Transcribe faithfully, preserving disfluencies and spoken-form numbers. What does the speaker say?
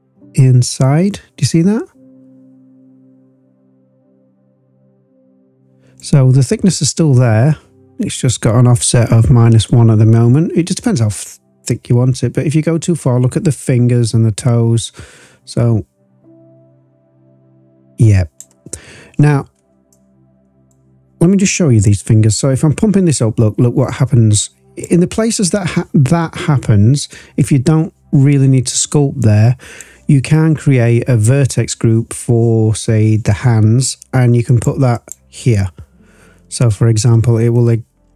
inside. Do you see that? So the thickness is still there. It's just got an offset of minus one at the moment. It just depends how thick you want it. But if you go too far, look at the fingers and the toes. So, yeah. Now, let me just show you these fingers. So if I'm pumping this up, look, look what happens. In the places that ha that happens, if you don't really need to sculpt there, you can create a vertex group for, say, the hands, and you can put that here. So, for example, it will